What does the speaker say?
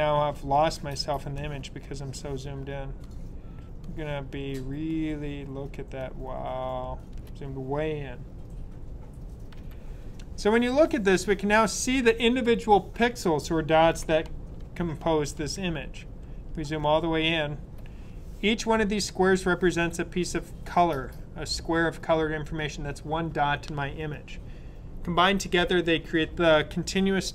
Now I've lost myself in the image because I'm so zoomed in. I'm gonna be really look at that. Wow, zoomed way in. So when you look at this, we can now see the individual pixels or dots that compose this image. We zoom all the way in. Each one of these squares represents a piece of color, a square of colored information. That's one dot in my image. Combined together, they create the continuous